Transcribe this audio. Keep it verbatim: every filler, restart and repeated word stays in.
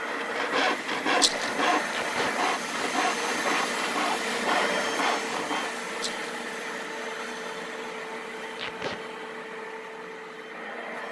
(no speech)